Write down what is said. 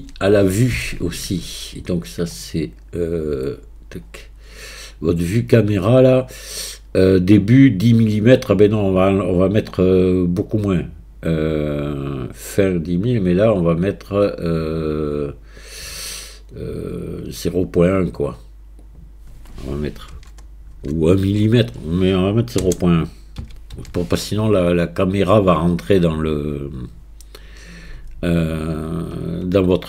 à la vue aussi. Et donc ça c'est votre vue caméra là. Début 10 mm, ah ben non, on va mettre beaucoup moins. Fin 10 000, mais là on va mettre 0.1 quoi. On va mettre, ou 1 mm, mais on va mettre 0.1. Parce que sinon la caméra va rentrer dans le dans votre